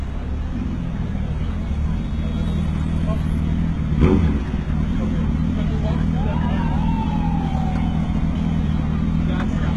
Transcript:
(no speech)